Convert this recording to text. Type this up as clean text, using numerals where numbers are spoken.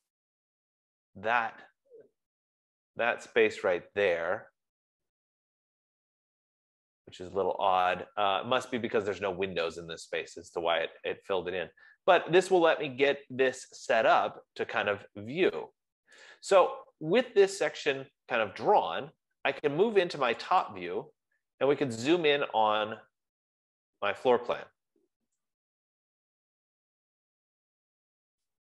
that space right there, which is a little odd. Must be because there's no windows in this space as to why it filled it in. But this will let me get this set up to kind of view. So with this section kind of drawn, I can move into my top view and we can zoom in on my floor plan.